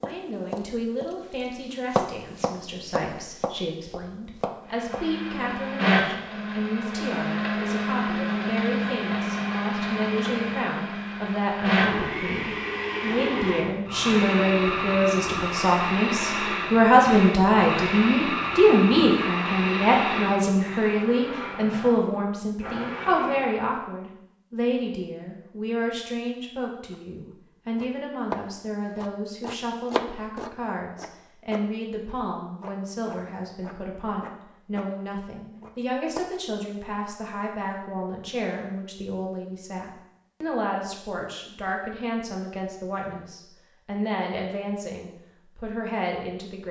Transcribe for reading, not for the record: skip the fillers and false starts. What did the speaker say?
"I am going to a little fancy dress dance, Mr. Sikes," she explained, "as Queen Catherine of Russia, and this tiara is a copy of the very famous moss negligee crown of that unhappy queen." "Lady dear," she murmured with irresistible softness, "your husband died, didn't he?" "Dear me!" cried Henriette, rising hurriedly and full of warm sympathy. "How very awkward!" "Lady dear, we are a strange folk to you, and even among us there are those who shuffle the pack of cards and read the palm when silver has been put upon it, knowing nothing." The youngest of the children passed the high backed walnut chair in which the old lady sat. In the latticed porch, dark and handsome against the whiteness, and then, advancing, put her head into the